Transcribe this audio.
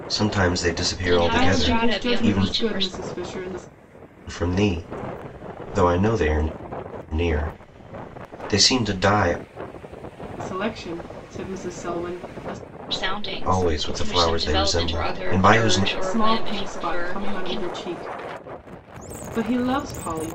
Sometimes they disappear altogether, even from thee, though I know they are near. They seem to die. Selection, said Mrs. Selwyn. Sounding. Always with the flowers they resemble, and by whose small pink spot coming under her cheek. But he loves Polly.